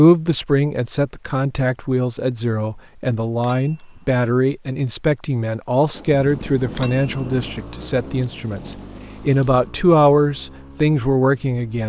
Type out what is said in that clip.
Remove the spring and set the contact wheels at 0 and the line, battery, and inspecting men all scattered through the financial district to set the instruments. In about 2 hours, things were working again.